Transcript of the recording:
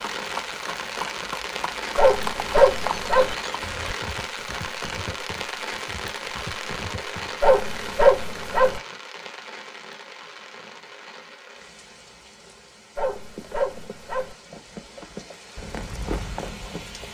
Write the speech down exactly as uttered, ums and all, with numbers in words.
(no speech)